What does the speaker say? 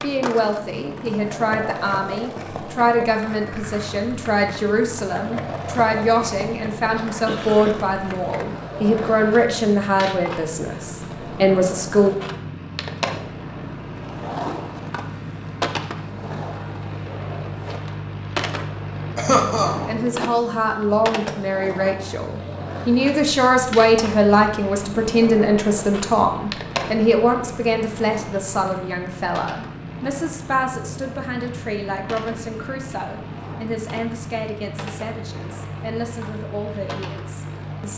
Being wealthy, he had tried the army, tried a government position, tried Jerusalem, tried yachting, and found himself bored by them all. He had grown rich in the hardware business and was a school. And his whole heart longed to marry Rachel. He knew the surest way to her liking was to pretend an interest in Tom, and he at once began to flatter the sullen young fellow. Mrs. Sparsit stood behind a tree like Robinson Crusoe in his ambuscade against the savages, and listened with all her ears.